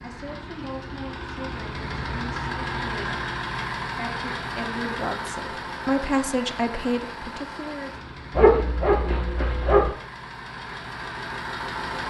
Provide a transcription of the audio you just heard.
Aside from both my every drop set. My passage, I paid particular